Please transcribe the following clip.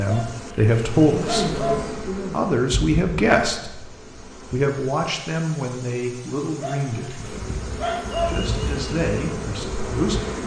They have told us. Others we have guessed. We have watched them when they little dreamed it, just as they, I suppose,